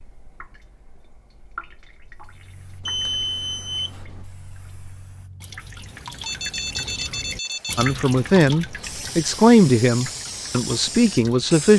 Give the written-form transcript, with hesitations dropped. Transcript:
One from within exclaimed to him, and was speaking with sufficient